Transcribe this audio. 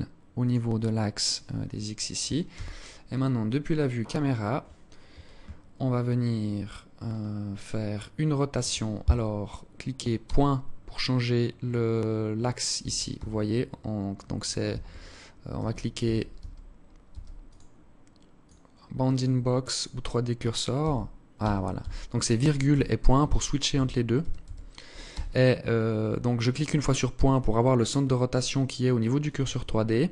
au niveau de l'axe des X ici. Et maintenant, depuis la vue caméra, on va venir faire une rotation. Alors, cliquez point pour changer l'axe ici. Vous voyez, donc c'est, on va cliquer Bounding Box ou 3D Cursor. Ah voilà, donc c'est virgule et point pour switcher entre les deux. Et donc je clique une fois sur point pour avoir le centre de rotation qui est au niveau du curseur 3D.